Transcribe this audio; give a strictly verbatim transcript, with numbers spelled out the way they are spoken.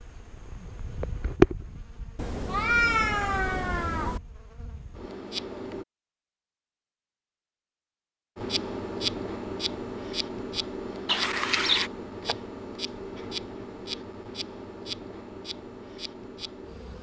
(no speech)